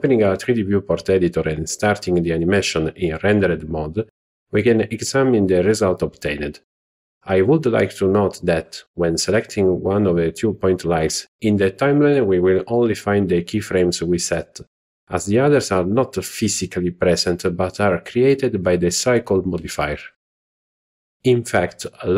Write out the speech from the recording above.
Opening our 3D viewport editor and starting the animation in rendered mode, we can examine the result obtained. I would like to note that when selecting one of the 2 point lights, in the timeline we will only find the keyframes we set, as the others are not physically present but are created by the cycle modifier. In fact,